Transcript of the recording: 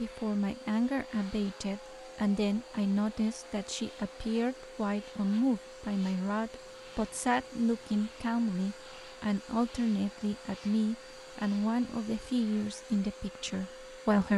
before my anger abated, and then I noticed that she appeared quite unmoved by my wrath, but sat looking calmly and alternately at me and one of the figures in the picture, while her